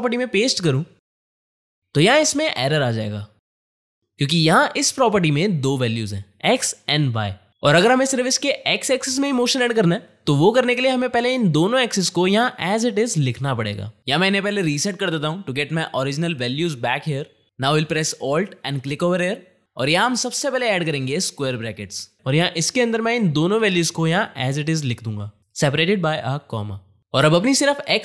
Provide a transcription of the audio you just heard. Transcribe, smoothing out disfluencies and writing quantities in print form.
Property में paste करूं तो यहां इसमें एरर आ जाएगा, क्योंकि यहां इस प्रॉपर्टी में 2 वैल्यूज हैं x एंड y, और अगर हमें सिर्फ इसके x एक्सिस में ही मोशन ऐड करना है तो वो करने के लिए हमें पहले इन दोनों एक्सिस को यहाँ एज इट इज लिखना पड़ेगा। या मैं इन्हें पहले रीसेट कर देता हूं to get my original values back here. Now will press alt and click over here, और यहाँ हम सबसे पहले ऐड करेंगे स्क्वायर ब्रैकेट्स, और यहाँ इसके अंदर मैं इन दोनों वैल्यूज को यहाँ एज इट इज लिख दूंगा सेपरेटेड बाय अ कॉमा। और अब अपनी सिर्फ x